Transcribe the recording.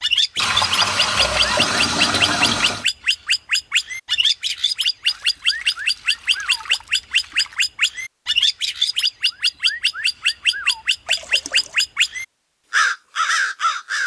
(no speech)